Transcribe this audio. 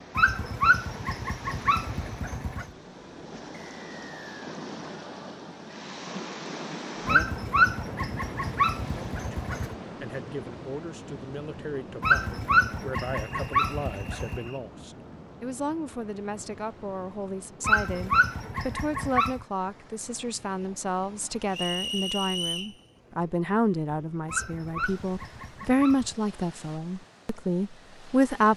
And had given orders to the military to fire, whereby a couple of lives had been lost. It was long before the domestic uproar wholly subsided, but towards 11 o'clock, the sisters found themselves together in the drawing room. "I've been hounded out of my sphere by people very much like that fellow." Quickly, with